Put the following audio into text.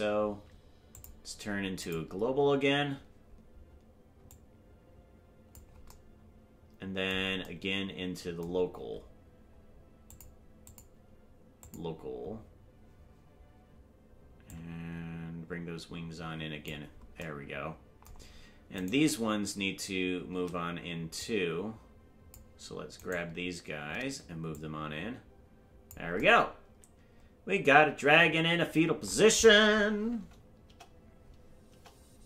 so. Let's turn into a global again. And then again into the local. And bring those wings on in again. There we go. And these ones need to move on in too. So let's grab these guys and move them on in. There we go. We got a dragon in a fetal position.